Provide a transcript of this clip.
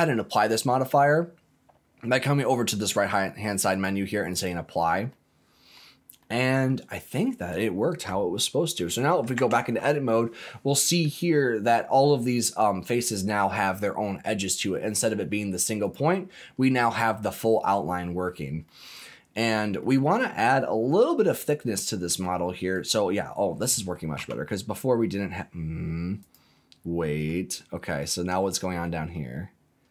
and apply this modifier by coming over to this right-hand side menu here and saying apply. And I think that it worked how it was supposed to. So now if we go back into edit mode, we'll see here that all of these faces now have their own edges to it. Instead of it being the single point, we now have the full outline working. And we want to add a little bit of thickness to this model here. So yeah, oh, this is working much better because before we didn't have, wait. Okay, so now what's going on down here?